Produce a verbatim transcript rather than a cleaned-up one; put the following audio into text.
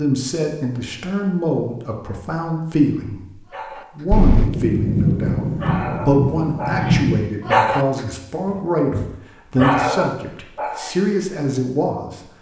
them set in the stern mode of profound feeling, one feeling, no doubt, but one actuated by causes far greater than the subject, serious as it was,